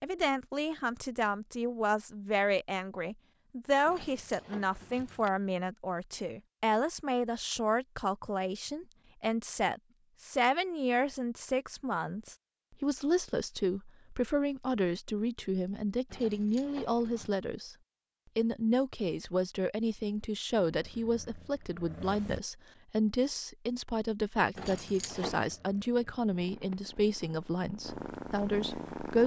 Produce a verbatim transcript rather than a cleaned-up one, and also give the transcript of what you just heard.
Evidently, Humpty Dumpty was very angry, though he said nothing for a minute or two. Alice made a short calculation, and said, "Seven years and six months." He was listless too, preferring others to read to him and dictating nearly all his letters. In no case was there anything to show that he was afflicted with blindness, and this in spite of the fact that he exercised undue economy in the spacing of lines. Saunders, go